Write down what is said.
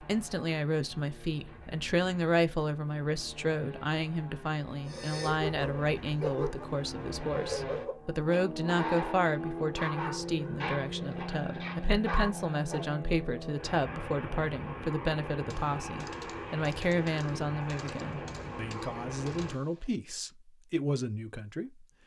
Instantly I rose to my feet, and trailing the rifle over my wrist strode, eyeing him defiantly, in a line at a right angle with the course of his horse. But the rogue did not go far before turning his steed in the direction of the tub. I pinned a pencil message on paper to the tub before departing, for the benefit of the posse, and my caravan was on the move again. Main causes of internal peace. It was a new country.